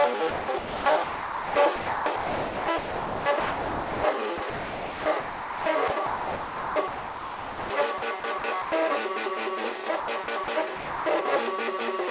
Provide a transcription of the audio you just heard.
(no speech)